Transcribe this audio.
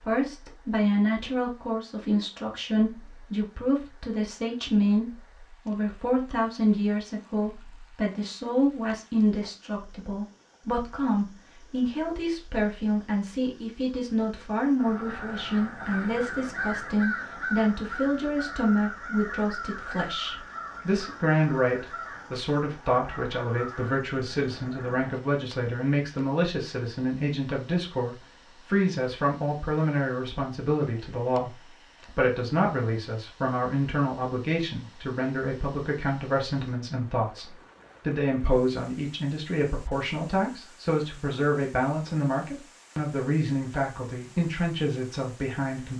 First, by a natural course of instruction, you proved to the sage men over 4,000 years ago that the soul was indestructible. But come, inhale this perfume and see if it is not far more refreshing and less disgusting than to fill your stomach with roasted flesh. This grand right, the sort of thought which elevates the virtuous citizen to the rank of legislator and makes the malicious citizen an agent of discord, frees us from all preliminary responsibility to the law. But it does not release us from our internal obligation to render a public account of our sentiments and thoughts. Did they impose on each industry a proportional tax, so as to preserve a balance in the market? None of the reasoning faculty entrenches itself behind